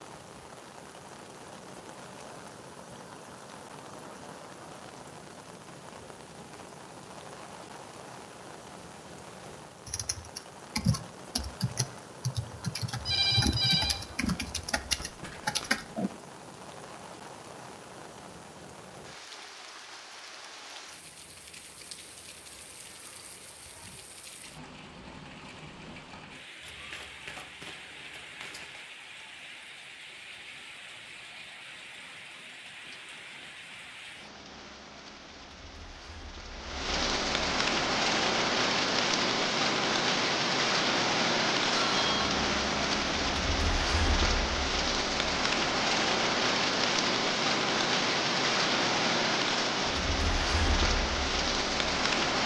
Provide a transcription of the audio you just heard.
(no speech)